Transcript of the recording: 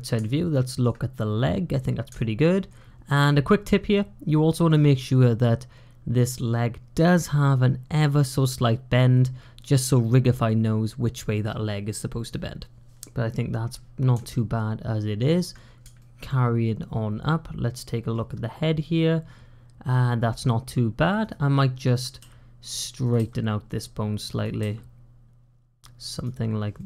Side view, let's look at the leg. I think that's pretty good. And a quick tip here, you also want to make sure that this leg does have an ever so slight bend, just so Rigify knows which way that leg is supposed to bend. But I think that's not too bad as it is. Carrying on up, let's take a look at the head here, and that's not too bad. I might just straighten out this bone slightly, something like